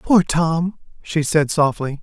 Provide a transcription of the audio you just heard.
"Poor Tom," she said softly.